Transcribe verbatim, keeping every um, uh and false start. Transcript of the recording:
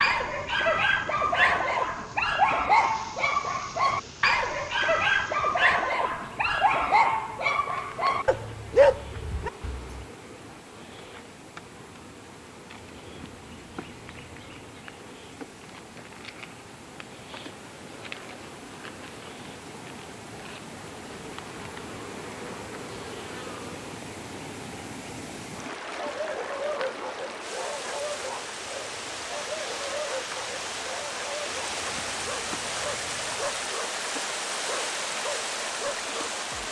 (no speech)